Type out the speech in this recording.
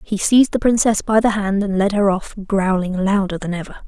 He seized the princess by the hand and led her off, growling louder than ever.